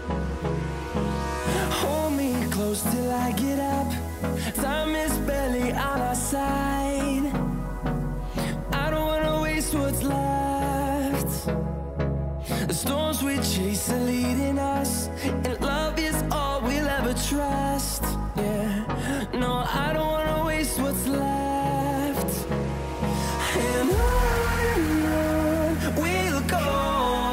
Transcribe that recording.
Hold me close till I get up. Time is barely on our side. I don't wanna waste what's left. The storms we chase are leading us, and love is all we'll ever trust. Yeah, no, I don't wanna waste what's left. And on we'll go.